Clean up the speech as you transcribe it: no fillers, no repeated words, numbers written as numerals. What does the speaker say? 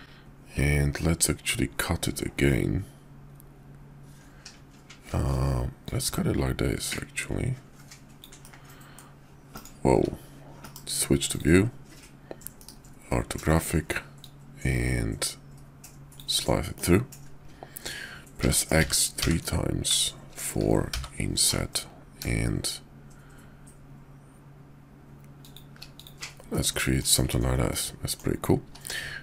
And let's actually cut it again. Let's cut it like this, actually. Whoa. Switch to view, orthographic, and slice it through. Press X 3 times for inset, and let's create something like this. That's pretty cool.